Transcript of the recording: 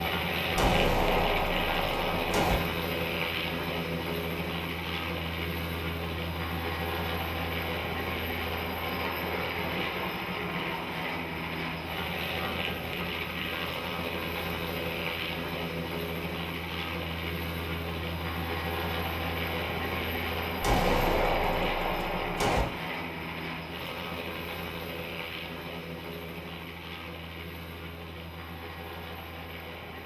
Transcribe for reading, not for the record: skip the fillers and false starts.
(no speech)